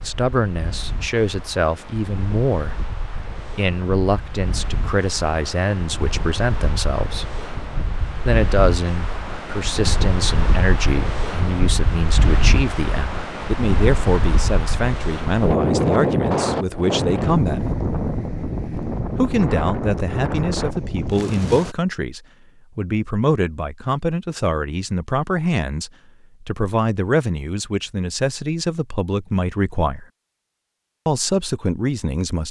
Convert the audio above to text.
Stubbornness shows itself even more in reluctance to criticize ends which present themselves than it does in persistence and energy in the use of means to achieve the end. It may therefore be satisfactory to analyze the arguments with which they combat it. Who can doubt that the happiness of the people in both countries would be promoted by competent authorities in the proper hands to provide the revenues which the necessities of the public might require? All subsequent reasonings must